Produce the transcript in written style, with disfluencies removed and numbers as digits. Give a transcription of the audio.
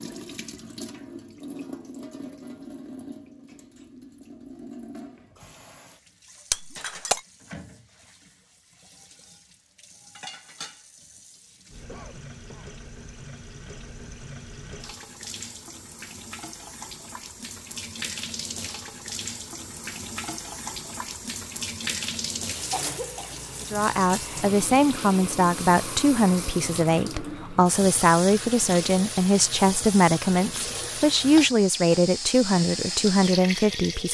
Draw out of the same common stock about 200 pieces of 8, also a salary for the surgeon and his chest of medicaments, which usually is rated at 200 or 250 pieces.